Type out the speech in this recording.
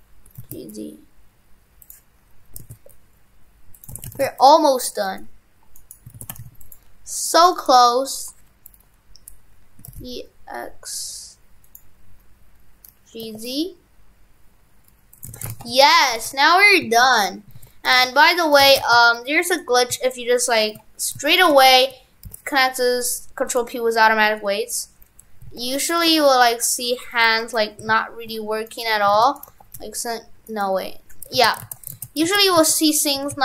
Easy. We're almost done. So close. EX GZ. Yes, now we're done. And by the way, there's a glitch if you just like straight away connect this Control P with automatic weights. Usually you will like see hands like not really working at all. Like no way. Yeah. Usually you will see things not